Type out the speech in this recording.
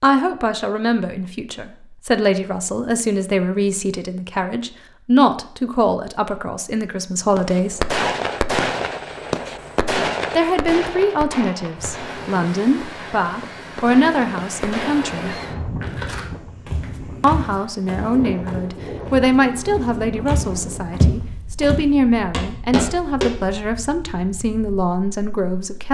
"I hope I shall remember in future," said Lady Russell as soon as they were reseated in the carriage, "not to call at Uppercross in the Christmas holidays." There had been 3 alternatives: London, Bath, or another house in the country. A house in their own neighbourhood, where they might still have Lady Russell's society, still be near Mary, and still have the pleasure of sometimes seeing the lawns and groves of